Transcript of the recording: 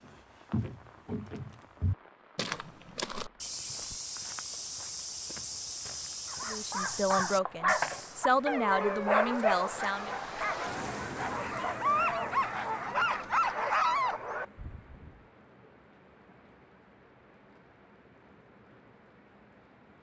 Solution still unbroken. Seldom now did the warning bells sound.